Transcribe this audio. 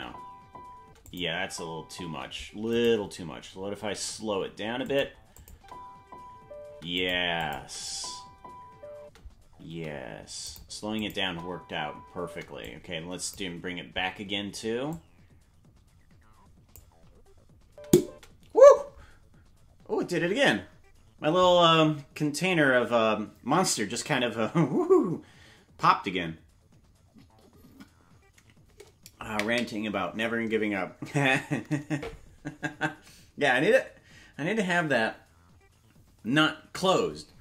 Yeah, that's a little too much. Little too much. What if I slow it down a bit? Yes. Yes. Slowing it down worked out perfectly. Okay, let's bring it back again, too. Woo! Oh, it did it again. My little container of Monster just kind of popped again. Ranting about never giving up. Yeah, I need to have that not closed.